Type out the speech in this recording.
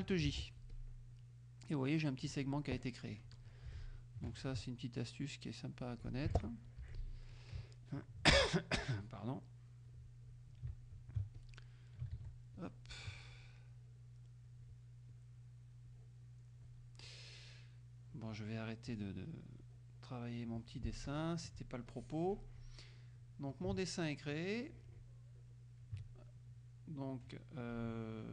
J. Et vous voyez, j'ai un petit segment qui a été créé. Donc ça, c'est une petite astuce qui est sympa à connaître. Pardon. Hop. Bon, je vais arrêter de travailler mon petit dessin. C'était pas le propos. Donc mon dessin est créé. Donc